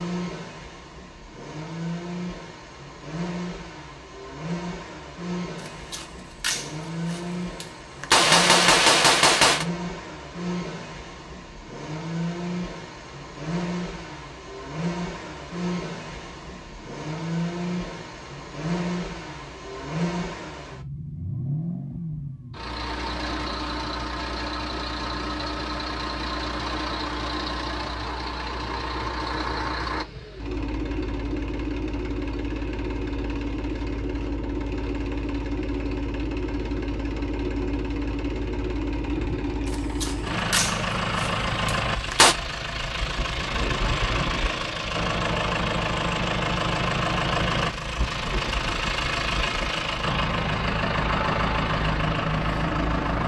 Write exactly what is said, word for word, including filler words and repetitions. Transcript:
(no speech)